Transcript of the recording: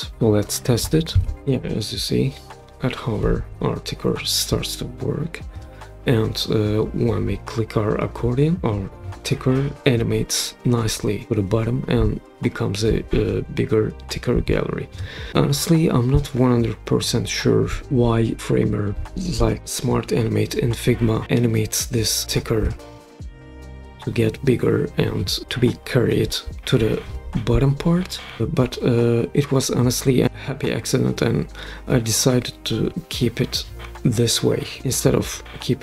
So let's test it. Yeah, as you see, at hover, our ticker starts to work, and when we click our accordion, our ticker animates nicely to the bottom and becomes a bigger ticker gallery. Honestly, I'm not 100% sure why Framer like Smart Animate in Figma animates this ticker to get bigger and to be carried to the bottom part, but it was honestly a happy accident, and I decided to keep it this way instead of keeping